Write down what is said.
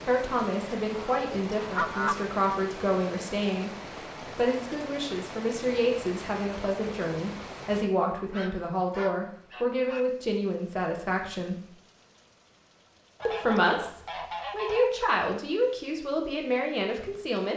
Herr Thomas had been quite indifferent to Mr. Crawford's going or staying, but his good wishes for Mr. Yates's having a pleasant journey, as he walked with him to the hall door, were given with genuine satisfaction. "From us? My dear child, do you accuse Willoughby and Marianne of concealment?"